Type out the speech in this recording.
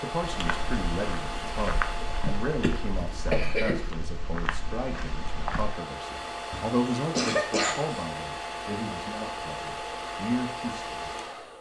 The punching was pretty ready at the time, and rarely came off second best when his opponent's stride games were controversy. Although his own critics were called by him that he was not clever, mere Houston.